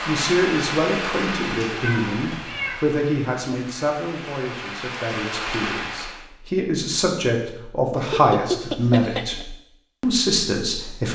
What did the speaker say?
Monsieur is well acquainted with England, whither he has made several voyages at various periods. He is a subject of the highest merit. Sisters, if